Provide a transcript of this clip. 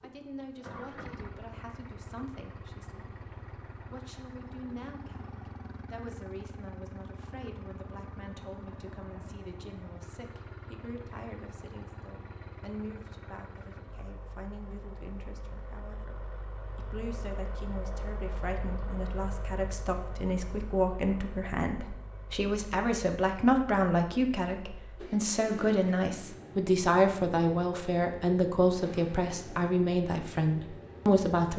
I didn't know just what to do, but I had to do something, she said. What shall we do now, Cat? That was the reason I was not afraid when the black man told me to come and see the Jinn who was sick. He grew tired of sitting still and moved about the little cave, finding little to interest her, however. It blew so that Jinn was terribly frightened, and at last Kadok stopped in his quick walk and took her hand. She was ever so black, not brown like you, Kadok, and so good and nice. With desire for thy welfare and the cause of the oppressed, I remain thy friend. Was about to